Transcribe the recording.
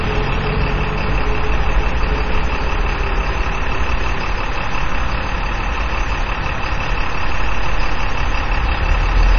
(no speech)